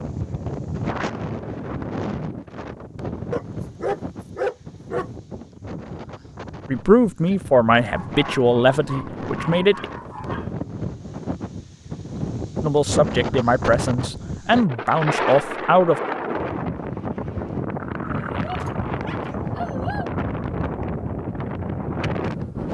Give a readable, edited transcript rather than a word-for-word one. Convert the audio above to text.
Reproved me for my habitual levity, which made it a subject in my presence, and bounced off out of